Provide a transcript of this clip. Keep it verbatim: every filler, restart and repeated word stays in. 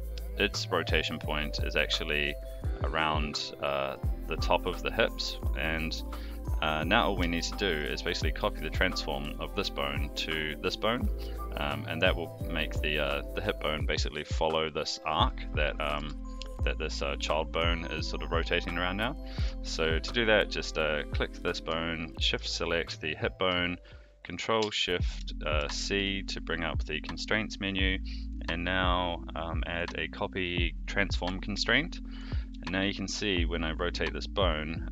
its rotation point is actually around uh, the top of the hips, and uh, now all we need to do is basically copy the transform of this bone to this bone, um, and that will make the uh, the hip bone basically follow this arc that um, that this uh, child bone is sort of rotating around now. So to do that, just uh, click this bone, shift select the hip bone, control shift uh, C to bring up the constraints menu, and now um, add a copy transform constraint. And now you can see when I rotate this bone,